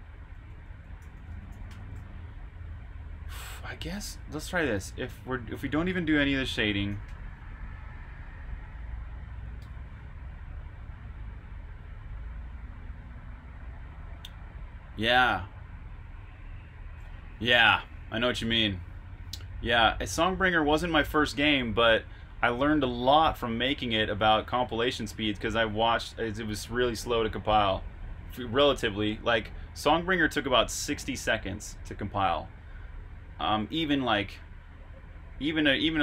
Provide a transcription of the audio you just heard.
I guess let's try this. If we don't even do any of the shading, yeah, I know what you mean. Yeah, Songbringer wasn't my first game, but I learned a lot from making it about compilation speeds because I watched it was really slow to compile, relatively. Like Songbringer took about 60 seconds to compile. Even a